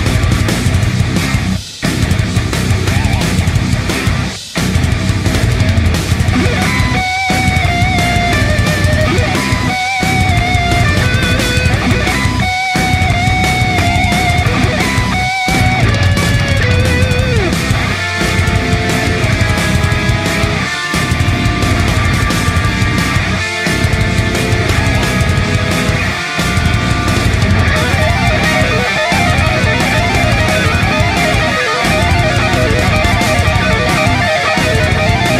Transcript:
(no speech)